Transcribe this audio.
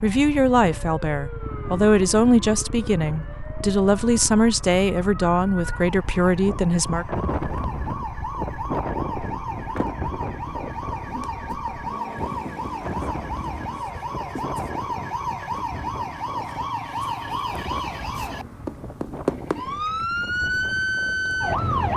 Review your life, Albert. Although it is only just beginning, did a lovely summer's day ever dawn with greater purity than his mark?